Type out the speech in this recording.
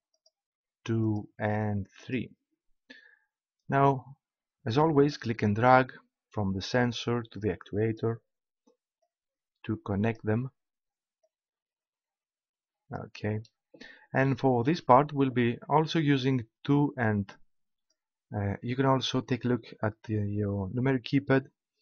2, and 3. Now, as always, click and drag from the sensor to the actuator to connect them. Okay, and for this part we'll be also using 2 and you can also take a look at your numeric keypad.